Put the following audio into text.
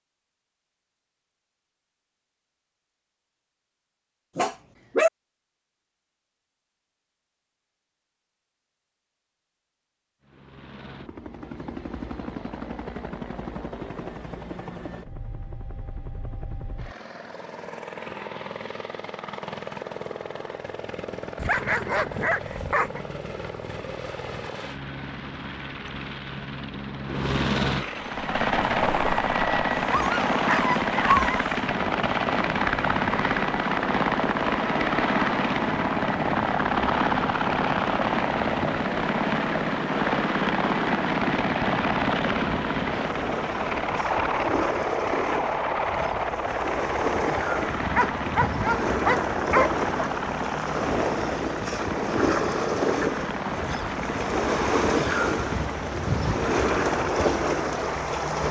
(no speech)